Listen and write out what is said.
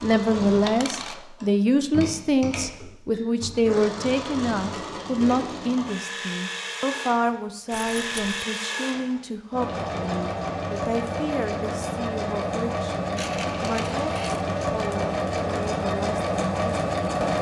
Nevertheless, the useless things with which they were taken up could not interest me. So far was I from presuming to hope that I feared the sea of affliction. My hopes